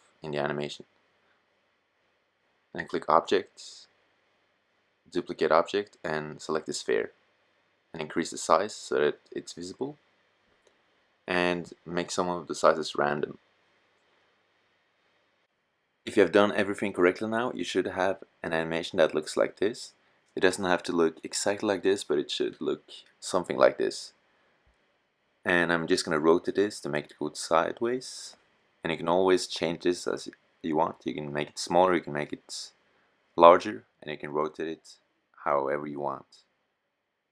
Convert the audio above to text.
in the animation. And click Objects, Duplicate Object, and select the sphere. And increase the size so that it's visible. And make some of the sizes random. If you have done everything correctly now, you should have an animation that looks like this. It doesn't have to look exactly like this, but it should look something like this. And I'm just going to rotate this to make it go sideways. And you can always change this as you want. You can make it smaller, you can make it larger, and you can rotate it however you want.